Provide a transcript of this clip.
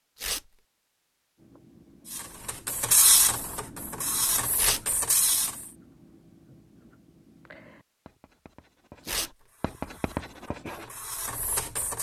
(no speech)